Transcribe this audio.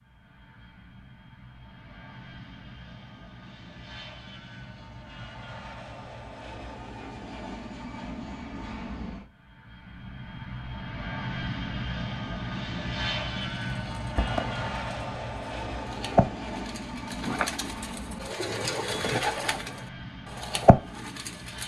(no speech)